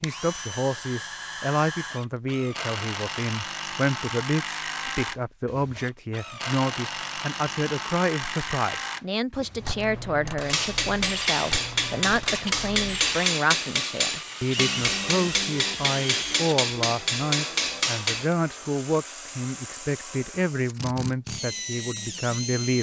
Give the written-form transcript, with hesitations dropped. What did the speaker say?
He stopped the horses, alighted from the vehicle he was in, went to the ditch, picked up the object he had noticed, and uttered a cry of surprise. Nan pushed a chair toward her and took one herself, but not the complaining spring rocking chair. He did not close his eyes all last night, and the guards who watched him expected every moment that he would become delirious.